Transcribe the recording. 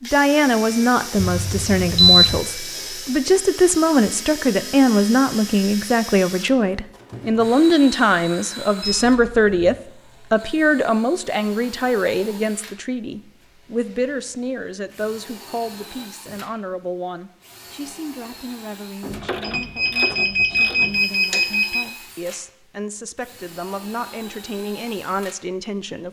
Diana was not the most discerning of mortals, but just at this moment it struck her that Anne was not looking exactly overjoyed. In the London Times of December 30th appeared a most angry tirade against the treaty, with bitter sneers at those who called the peace an honorable one. She seemed wrapped in a reverie in which Diana felt wanting that she had neither light nor part. Yes, and suspected them of not entertaining any honest intention of